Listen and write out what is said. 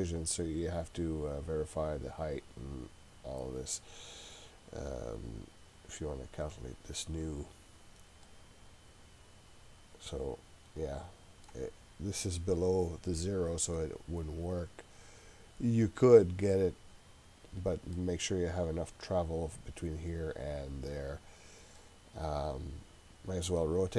so you have to verify the height and all of this if you want to calculate this new. So yeah, this is below the 0, so it wouldn't work. You could get it, but make sure you have enough travel between here and there. Might as well rotate.